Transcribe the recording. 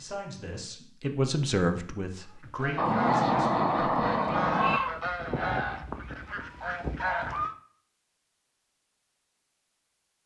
Besides this, it was observed with great